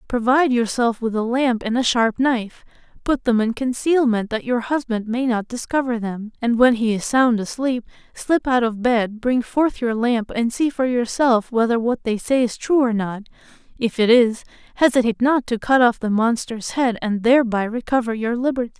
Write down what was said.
Provide yourself with a lamp and a sharp knife. Put them in concealment that your husband may not discover them. And when he is sound asleep, slip out of bed, bring forth your lamp, and see for yourself whether what they say is true or not. If it is, hesitate not to cut off the monster's head and thereby recover your liberty.